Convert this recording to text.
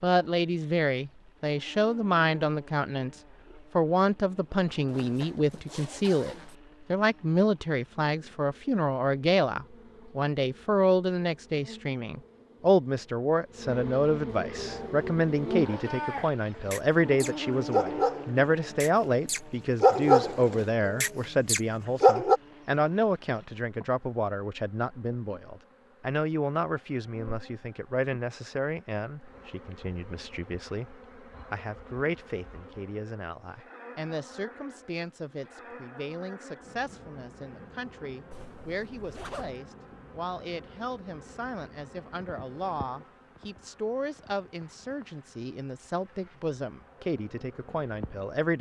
but ladies vary. They show the mind on the countenance, for want of the punching we meet with to conceal it. They're like military flags for a funeral or a gala, one day furled and the next day streaming. Old Mr. Warrett sent a note of advice, recommending Katie to take a quinine pill every day that she was away, never to stay out late, because the dews over there were said to be unwholesome, and on no account to drink a drop of water which had not been boiled. I know you will not refuse me unless you think it right and necessary, and, she continued mischievously, I have great faith in Katie as an ally. And the circumstance of its prevailing successfulness in the country where he was placed, while it held him silent as if under a law, heaped stores of insurgency in the Celtic bosom. Katie to take a quinine pill every day.